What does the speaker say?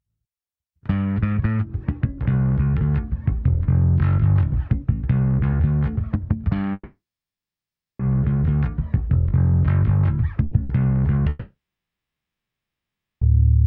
(no speech)